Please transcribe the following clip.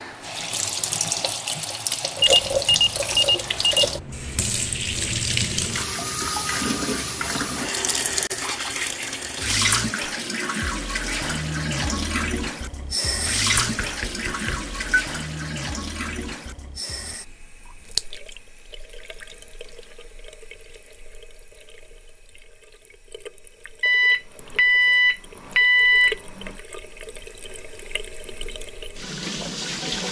(no speech)